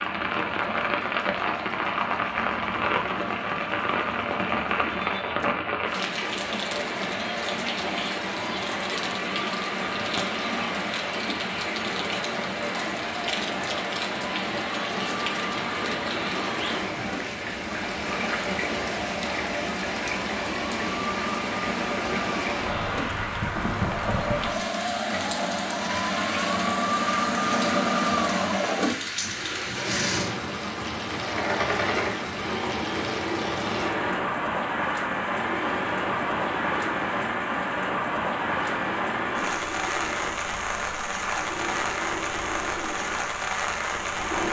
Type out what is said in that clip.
(no speech)